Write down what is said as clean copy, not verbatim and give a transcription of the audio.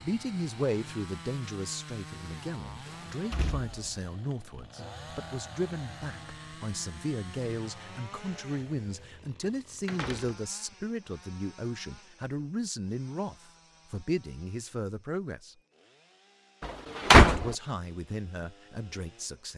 Beating his way through the dangerous Strait of Magellan, Drake tried to sail northwards, but was driven back by severe gales and contrary winds until it seemed as though the spirit of the new ocean had arisen in wrath, forbidding his further progress. It was high within her, and Drake's success.